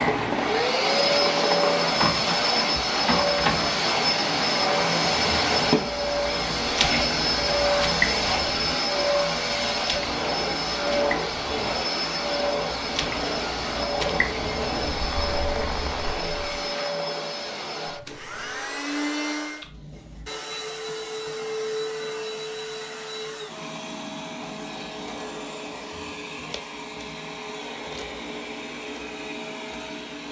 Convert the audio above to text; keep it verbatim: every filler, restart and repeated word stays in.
(no speech)